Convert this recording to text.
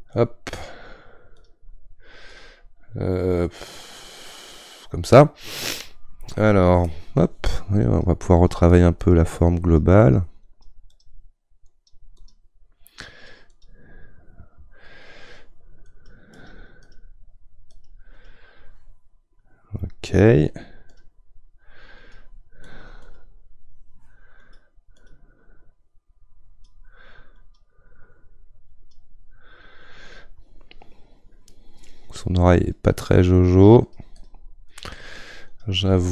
Hop. Comme ça. Alors, hop, on va pouvoir retravailler un peu la forme globale. Ok. Son oreille est pas très jojo, j'avoue.